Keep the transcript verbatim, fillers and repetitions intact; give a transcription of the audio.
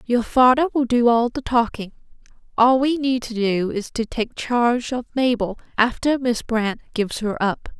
Your father will do all the talking. All we need to do is to take charge of Mabel after Miss Brand gives her up.